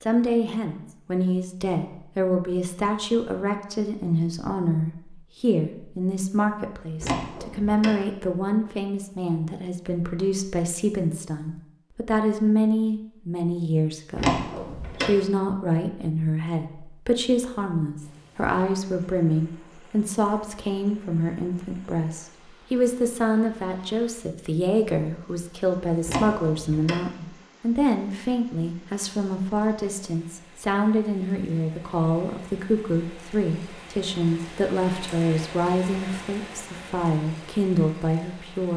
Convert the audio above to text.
Some day hence, when he is dead, there will be a statue erected in his honor, here, in this marketplace, to commemorate the one famous man that has been produced by Siebenstein. But that is many, many years ago. She was not right in her head, but she is harmless. Her eyes were brimming, and sobs came from her infant breast. He was the son of that Joseph the Jaeger who was killed by the smugglers in the mountain. And then, faintly, as from a far distance, sounded in her ear the call of the cuckoo 3 petitions that left her as rising flakes of fire kindled by her pure